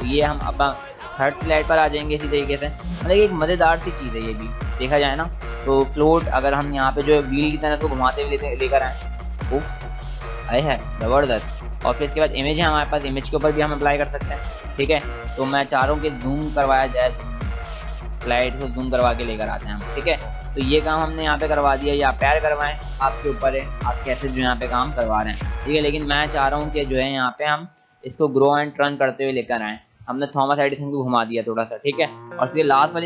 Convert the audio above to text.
तो ये हम अब थर्ड स्लाइड पर आ जाएंगे इसी तरीके से। मतलब एक मज़ेदार सी चीज़ है ये भी देखा जाए ना। तो फ्लोट अगर हम यहाँ पे जो व्हील की तरह को घुमाते हुए लेकर आए, उफ आए है ज़बरदस्त। और फिर इसके बाद इमेज है हमारे पास, इमेज के ऊपर भी हम अप्लाई कर सकते हैं, ठीक है। तो मैं चारों के जूम करवाया जाए, स्लाइड को जूम करवा के लेकर आते हैं हम, ठीक है। तो ये काम हमने यहाँ पे करवा दिया, या पैर करवाएं आपके ऊपर है, आप कैसे जो यहाँ पे काम करवा रहे हैं, ठीक है। लेकिन मैं चाह रहा हूँ कि जो है यहाँ पे हम इसको ग्रो एंड टर्न करते हुए लेकर आएँ। हमने थॉमस एडिसन को घुमा दिया थोड़ा सा, ठीक है। और इसके लास्ट वाली